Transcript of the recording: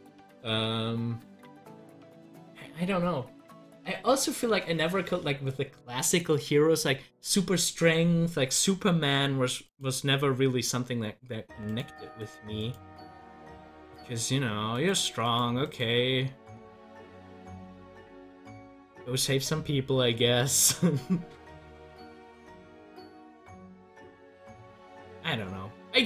I don't know. I also feel like I never could, like, with the classical heroes, like super strength, like Superman was never really something that connected with me. Because, you know, you're strong, okay. Go save some people, I guess. I don't know.